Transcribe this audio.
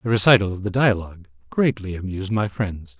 The recital of the dialogue greatly amused my friends.